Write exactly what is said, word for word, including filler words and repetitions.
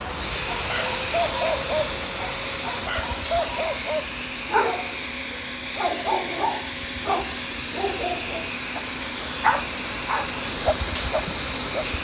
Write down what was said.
(no speech)